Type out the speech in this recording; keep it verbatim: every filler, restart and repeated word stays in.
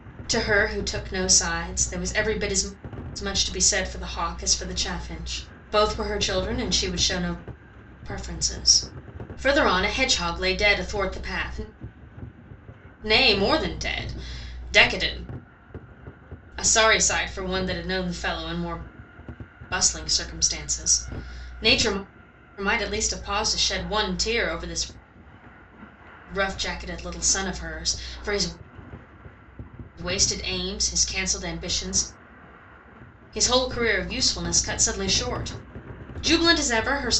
To her, who took no sides, there was every bit as, as much to be said for the hawk as for the chaffinch. Both were her children, and she would show no preferences. Further on, a hedgehog lay dead athwart the path. Nay, more than dead, decadent. A sorry sight for one that had known the fellow in more bustling circumstances. Nature might at least have paused to shed one tear over this rough-jacketed little son of hers, for his wasted aims, his cancelled ambitions, his whole career of usefulness cut suddenly short. Jubilant as ever, her